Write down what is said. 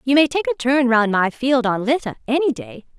You may take a turn round my field on Litha any day,